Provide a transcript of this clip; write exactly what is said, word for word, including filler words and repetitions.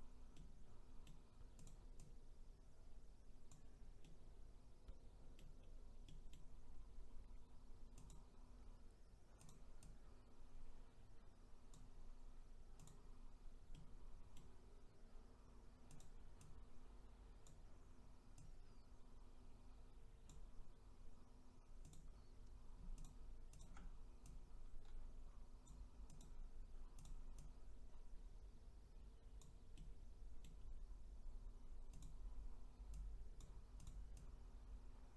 (no speech)